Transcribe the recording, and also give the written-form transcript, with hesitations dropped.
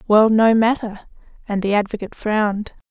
Well, no matter, and the advocate frowned.